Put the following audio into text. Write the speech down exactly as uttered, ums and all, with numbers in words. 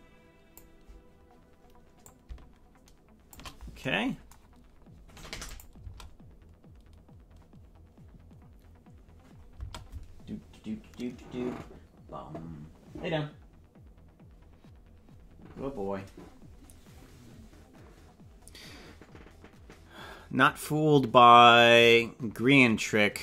Okay. Do do do do do. Bum. Lay down. Good boy. Not fooled by Grand Trick.